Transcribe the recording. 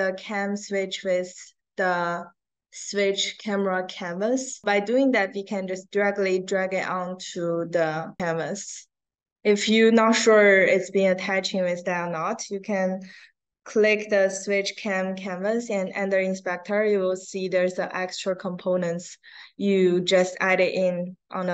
the cam switch with the switch camera canvas. By doing that, we can just directly drag it onto the canvas. If you're not sure it's been attaching with that or not, you can click the switch cam canvas, and under inspector, you will see there's the extra components you just added in on